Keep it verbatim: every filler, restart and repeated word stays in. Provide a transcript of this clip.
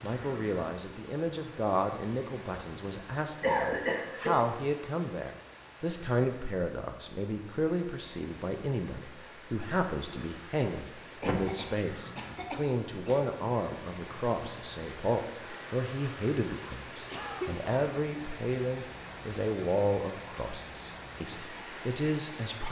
Michael realized that the image of God in nickel buttons was asking him how he had come there. This kind of paradox may be clearly perceived by anyone who happens to be hanging in mid-space, clinging to one arm of the cross of Saint Paul, for he hated the cross, and every paling is a wall of crosses. It is as